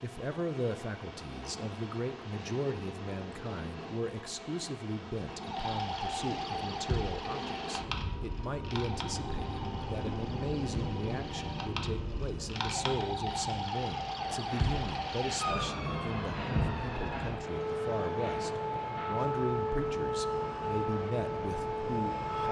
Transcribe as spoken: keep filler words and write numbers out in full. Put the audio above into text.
If ever the faculties of the great majority of mankind were exclusively bent upon the pursuit of material objects, it might be anticipated that an amazing reaction would take place in the souls of some men of the Union, but especially in the half-peopled country of the far West. Wandering preachers may be met with who